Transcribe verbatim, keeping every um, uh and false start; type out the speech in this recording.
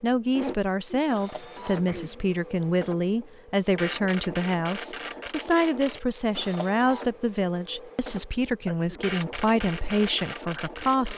"No geese but ourselves," said Missus Peterkin wittily, as they returned to the house. The sight of this procession roused up the village. Missus Peterkin was getting quite impatient for her coffee.